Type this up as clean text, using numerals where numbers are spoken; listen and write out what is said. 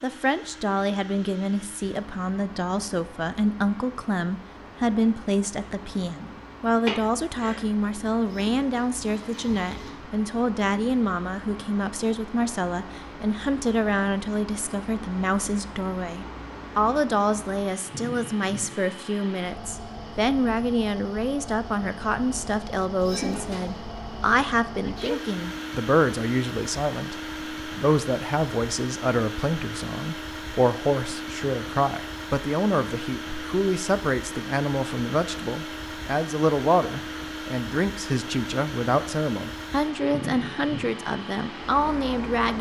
The French dolly had been given a seat upon the doll sofa, and Uncle Clem had been placed at the piano. While the dolls were talking, Marcella ran downstairs with Jeanette and told Daddy and Mama, who came upstairs with Marcella, and hunted around until they discovered the mouse's doorway. All the dolls lay as still as mice for a few minutes. Then Raggedy Ann raised up on her cotton-stuffed elbows and said, "I have been thinking." The birds are usually silent. Those that have voices utter a plaintive song, or hoarse, shrill cry. But the owner of the heap coolly separates the animal from the vegetable, adds a little water, and drinks his chicha without ceremony. Hundreds and hundreds of them, all named Raggedy